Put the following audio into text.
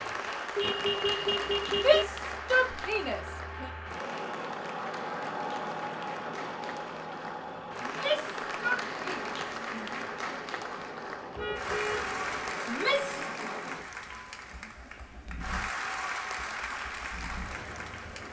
Mr. Penis!